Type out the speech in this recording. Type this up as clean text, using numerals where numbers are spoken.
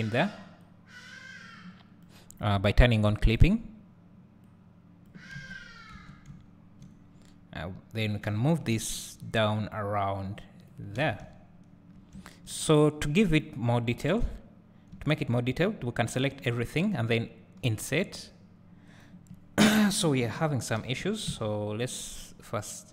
there by turning on clipping. Then we can move this down around there. So to give it more detail, to make it more detailed, we can select everything and then insert. So we are having some issues, so let's first